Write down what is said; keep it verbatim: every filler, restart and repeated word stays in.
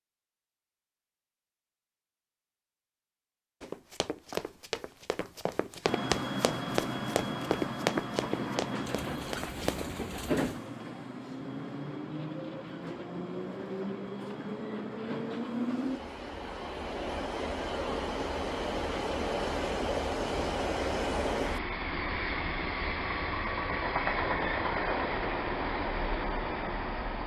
(no speech)